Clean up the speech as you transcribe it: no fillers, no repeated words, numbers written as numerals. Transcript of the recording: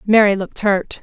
Mary looked hurt.